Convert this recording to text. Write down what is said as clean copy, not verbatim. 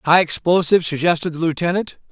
High explosive, suggested the lieutenant.